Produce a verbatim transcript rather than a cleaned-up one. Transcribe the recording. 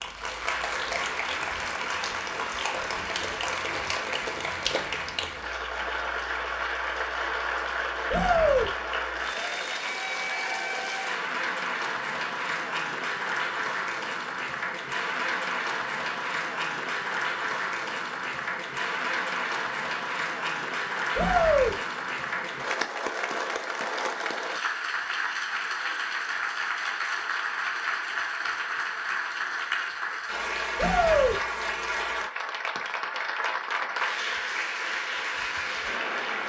(no speech)